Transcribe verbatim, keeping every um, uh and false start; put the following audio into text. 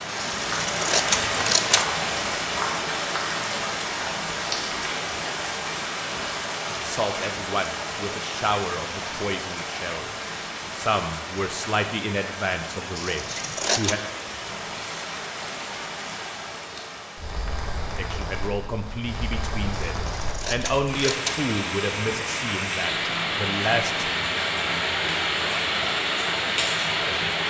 Salt everyone with a shower of the poisoned shell. Some were slightly in advance of the rest, who had protection had rolled completely between them, and only a fool would have missed seeing that the last